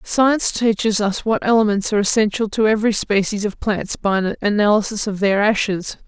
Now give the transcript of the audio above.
Science teaches us what elements are essential to every species of plants by an analysis of their ashes.